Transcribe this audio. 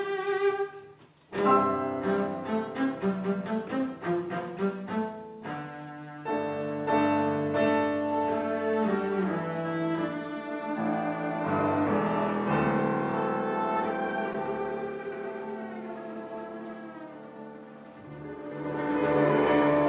(no speech)